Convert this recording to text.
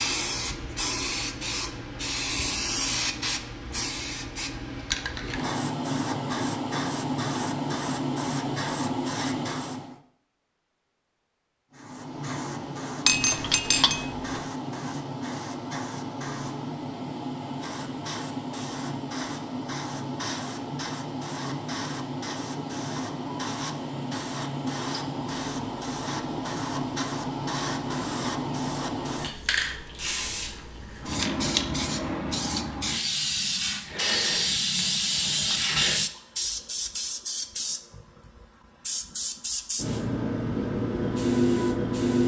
(no speech)